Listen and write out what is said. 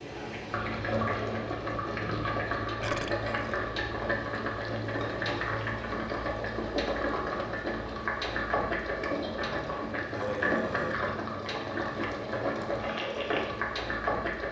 (no speech)